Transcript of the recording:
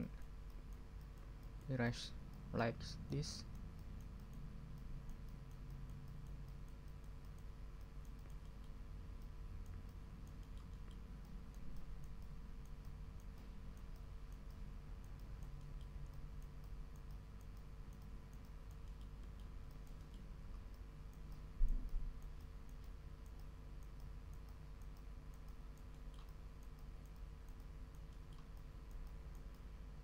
erase like this.